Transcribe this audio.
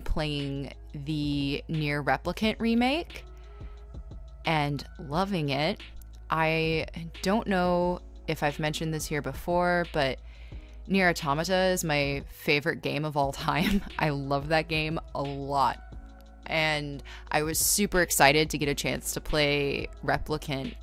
playing the Nier Replicant remake and loving it. I don't know if I've mentioned this here before, but Nier Automata is my favorite game of all time. I love that game a lot. And I was super excited to get a chance to play Replicant